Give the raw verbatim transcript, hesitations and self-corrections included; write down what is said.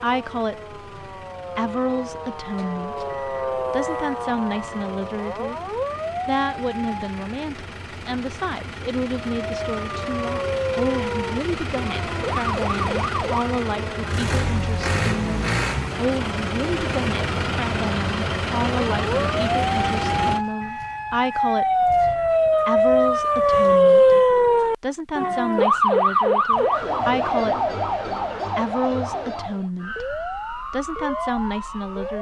I call it Averil's Atonement. Doesn't that sound nice and alliterative? That wouldn't have been romantic. And besides, it would have made the story too long. Oh, we've really begun it, cried Diana, all alight with eager interest in learning. Oh, we've really begun it, cried Diana, all alight with eager interest in learning. I call it Averil's Atonement. Doesn't that sound nice and alliterative? I call it Averil's Atonement. Doesn't that sound nice and alliterative?